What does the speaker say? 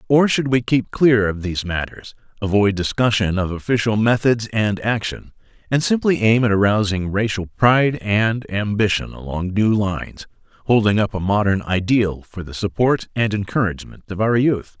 Or should we keep clear of these matters, avoid discussion of official methods and action, and simply aim at arousing racial pride and ambition along new lines, holding up a modern ideal for the support and encouragement of our youth?